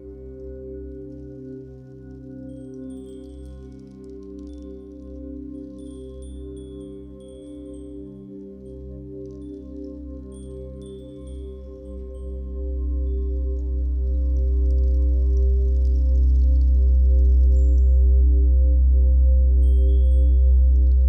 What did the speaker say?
(no speech)